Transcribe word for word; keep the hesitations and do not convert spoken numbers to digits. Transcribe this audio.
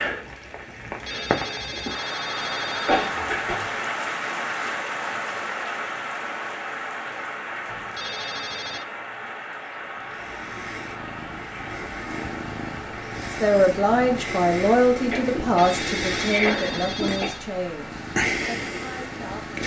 They were obliged by loyalty to the past to pretend that nothing was changed.